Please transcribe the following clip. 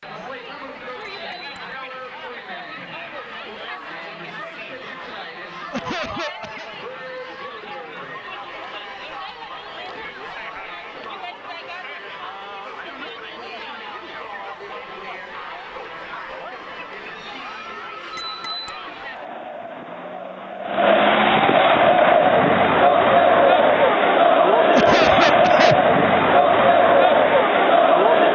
(no speech)